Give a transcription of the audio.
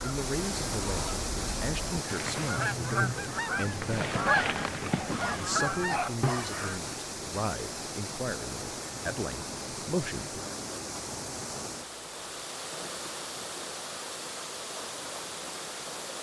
In the reins of the legend, Ashton-Kirk smiles with Gurney and back. The supple fingers of her knees writhe inquiringly, at length, motionless.